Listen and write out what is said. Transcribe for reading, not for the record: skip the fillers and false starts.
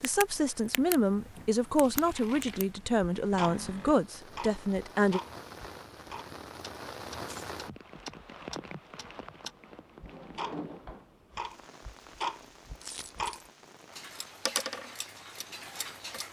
The subsistence minimum is of course not a rigidly determined allowance of goods, definite and